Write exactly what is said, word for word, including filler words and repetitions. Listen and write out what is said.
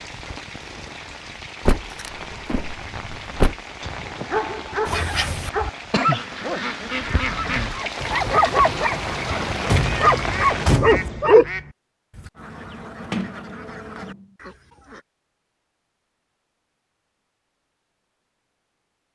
(no speech)